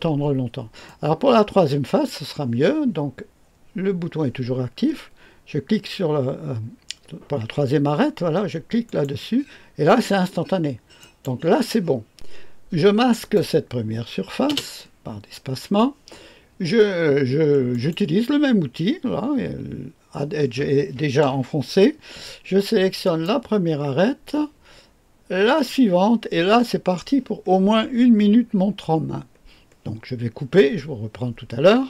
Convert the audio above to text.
tendre longtemps. Alors pour la troisième phase, ce sera mieux. Donc le bouton est toujours actif. Je clique sur pour la troisième arête, voilà, je clique là-dessus, et là c'est instantané. Donc là c'est bon. Je masque cette première surface par d'espacement. J'utilise le même outil, là, Add Edge est déjà enfoncé. Je sélectionne la première arête, la suivante, et là c'est parti pour au moins 1 minute montre en main. Donc je vais couper, je vous reprends tout à l'heure.